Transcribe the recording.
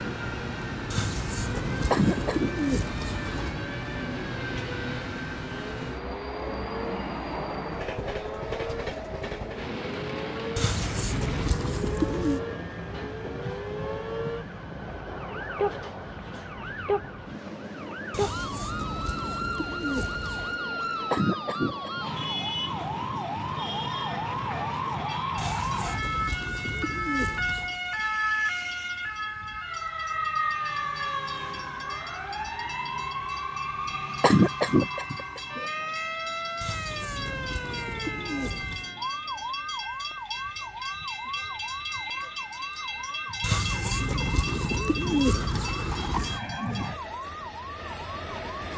(no speech)